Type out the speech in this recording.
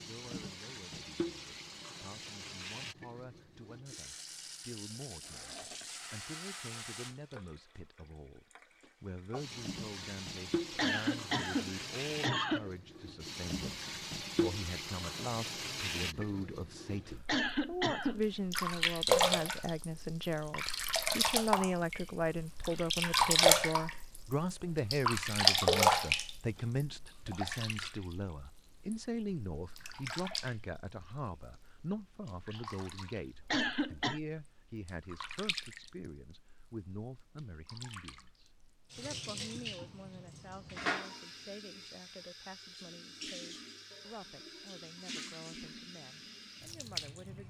There are nowhere to be passing from one horror to another, still more terror, until they came to the nethermost pit of all, where Virgil told Dante now he would need all his courage to sustain them, for he had come at last to the abode of Satan. What visions in the world has Agnes and Gerald? He turned on the electric light and pulled open the table drawer. Grasping the hairy side of the monster, they commenced to descend still lower. In sailing north, he dropped anchor at a harbour not far from the Golden Gate, and here he had his first experience with North American Indians. He left Bohemia with more than $1,000 in savings after their passage money was paid. Rough it. Oh, they never grow up into men. And your mother would have